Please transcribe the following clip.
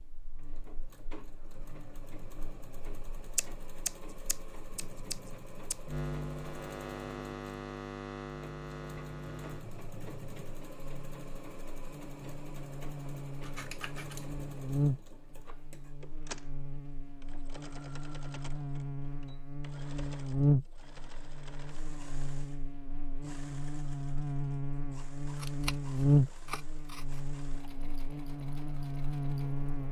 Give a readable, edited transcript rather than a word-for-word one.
(no speech)